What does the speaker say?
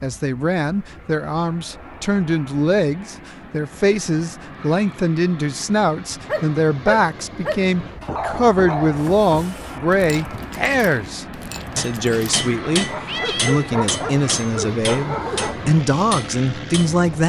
As they ran, their arms turned into legs, their faces lengthened into snouts, and their backs became covered with long, gray hairs," said Jerry sweetly, looking as innocent as a babe. "And dogs and things like that.